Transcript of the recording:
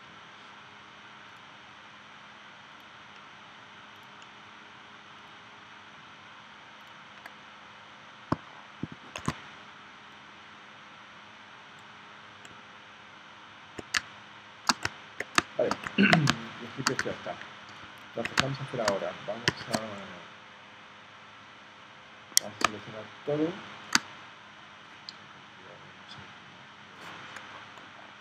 Vale, en principio ya está. Entonces vamos a hacer ahora, vamos a seleccionar todo.